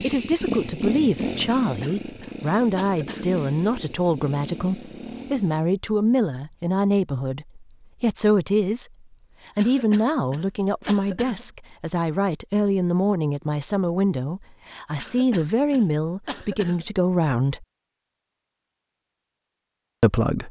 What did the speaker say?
It is difficult to believe that Charlie, round-eyed still and not at all grammatical, is married to a miller in our neighbourhood. Yet so it is. And even now, looking up from my desk as I write early in the morning at my summer window, I see the very mill beginning to go round. The plug.